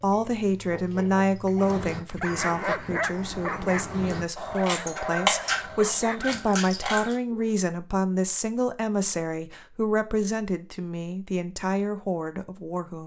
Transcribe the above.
all the hatred and maniacal loathing for these awful creatures who had placed me in this horrible place was centered by my tottering reason upon this single emissary who represented to me the entire horde of Warhoons.